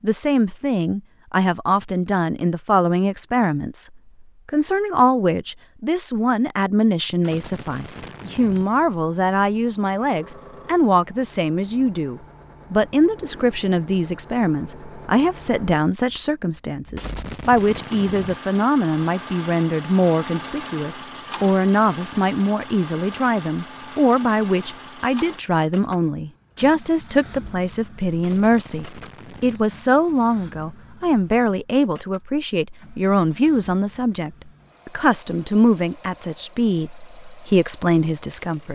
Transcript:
The same thing I have often done in the following experiments, concerning all which this one admonition may suffice. You marvel that I use my legs and walk the same as you do. But in the description of these experiments, I have set down such circumstances by which either the phenomenon might be rendered more conspicuous, or a novice might more easily try them, or by which I did try them only. Justice took the place of pity and mercy. It was so long ago, I am barely able to appreciate your own views on the subject. Accustomed to moving at such speed, he explained his discomfort.